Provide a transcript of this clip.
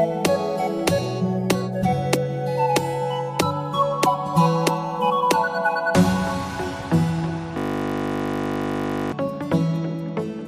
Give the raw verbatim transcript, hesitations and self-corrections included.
(no speech)